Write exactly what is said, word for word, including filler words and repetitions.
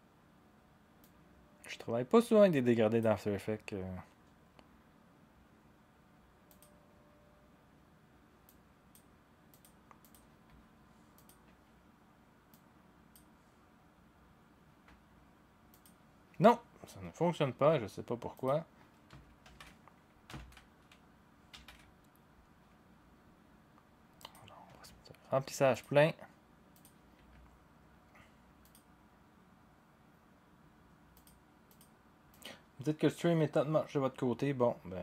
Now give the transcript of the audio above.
Je travaille pas souvent avec des dégradés dans After Effects. Euh... Non, ça ne fonctionne pas, je ne sais pas pourquoi. Alors, on va se mettre un remplissage plein. Vous dites que le stream est tellement de votre côté. Bon, ben.